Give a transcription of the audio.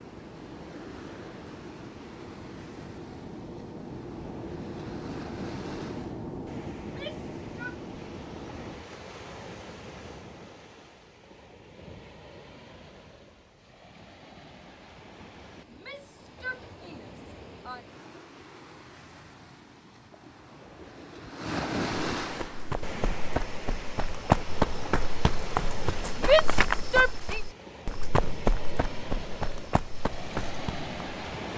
Mr.